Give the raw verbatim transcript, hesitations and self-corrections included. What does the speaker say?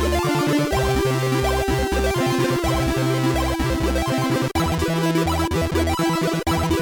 (no speech)